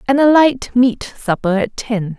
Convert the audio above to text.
and a light meat supper at 10.